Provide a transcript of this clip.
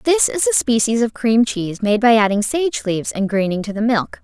This is a species of cream cheese made by adding sage leaves and greening to the milk.